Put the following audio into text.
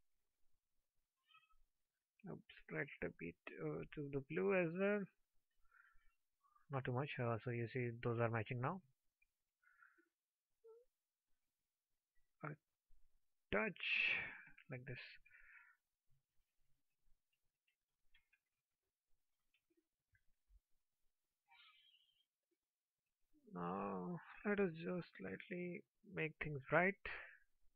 Abstract a bit to the blue as well. Not too much. So you see those are matching now. A touch like this. Now let us just slightly make things bright.